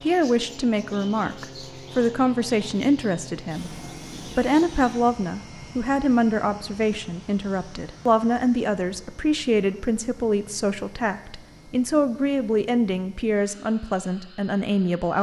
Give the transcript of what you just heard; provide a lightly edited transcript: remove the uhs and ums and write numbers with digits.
Pierre wished to make a remark, for the conversation interested him, but Anna Pavlovna, who had him under observation, interrupted. Pavlovna and the others appreciated Prince Hippolyte's social tact in so agreeably ending Pierre's unpleasant and unamiable